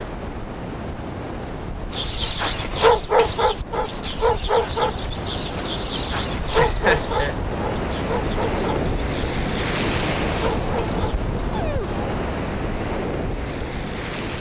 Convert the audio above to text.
(no speech)